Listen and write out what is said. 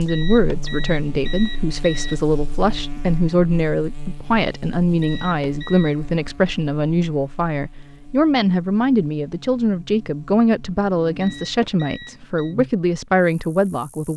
"In words," returned David, whose face was a little flushed, and whose ordinarily quiet and unmeaning eyes glimmered with an expression of unusual fire. "Your men have reminded me of the children of Jacob going out to battle against the Shechemites, for wickedly aspiring to wedlock with